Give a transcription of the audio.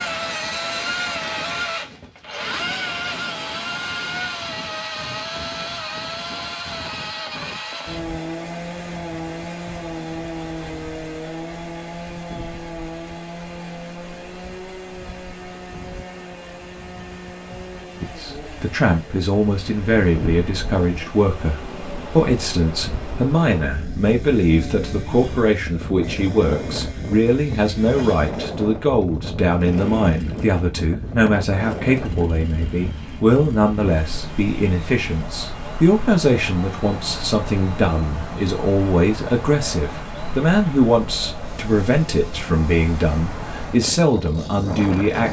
The tramp is almost invariably a discouraged worker. For instance, a miner may believe that the corporation for which he works really has no right to the gold down in the mine. The other two, no matter how capable they may be, will nonetheless be inefficient. The organization that wants something done is always aggressive. The man who wants to prevent it from being done is seldom unduly active.